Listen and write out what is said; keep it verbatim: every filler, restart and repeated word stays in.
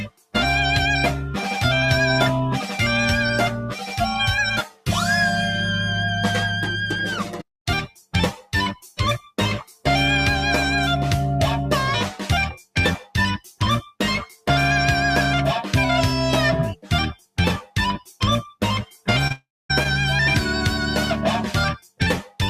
(no speech)